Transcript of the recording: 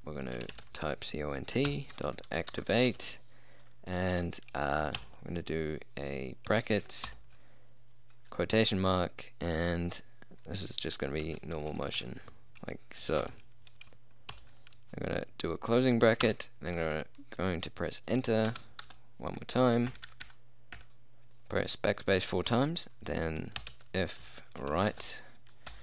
we're going to type cont.activate, and we're going to do a bracket, quotation mark, and this is just going to be normal motion, like so. I'm going to do a closing bracket, then I'm going to press enter one more time, press backspace 4 times, then if right